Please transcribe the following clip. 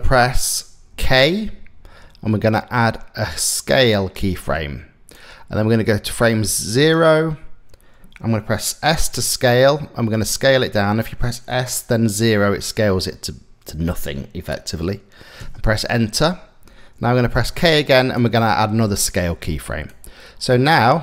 press K, and we're going to add a scale keyframe. And then we're going to go to frame 0. I'm going to press S to scale. I'm going to scale it down. If you press S, then 0, it scales it to nothing, effectively. And press Enter. Now I'm going to press K again, and we're going to add another scale keyframe. So now